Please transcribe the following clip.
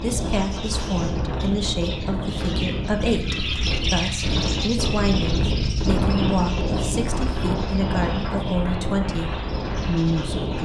This path is formed in the shape of the figure of 8, thus, in its windings, making a walk of 60 feet in a garden of only 20.